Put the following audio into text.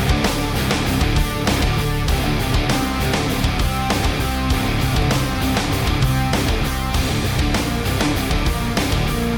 (no speech)